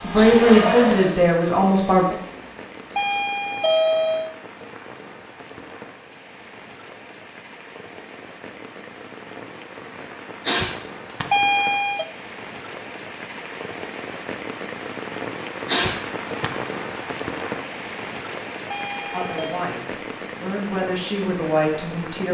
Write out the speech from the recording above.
bravery exhibited there was almost barbaric. Other wife learned whether she were the wife to whom Tito